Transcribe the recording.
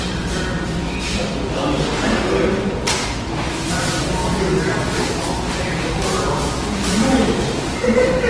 (no speech)